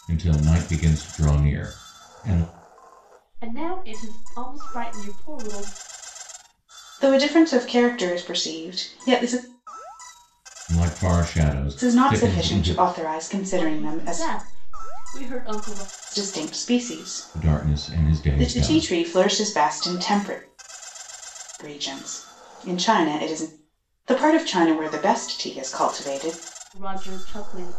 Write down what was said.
until night begins to draw near. And now it has almost frightened your poor little... Though a difference of character is perceived, yet this is... Like far shadows... This is not sufficient to authorize considering them as... We heard Uncle... distinct species. The darkness and his days. The tea tree flourishes best in temperate regions. In China, it is the part of China where the best tea is cultivated. Roger chuckling.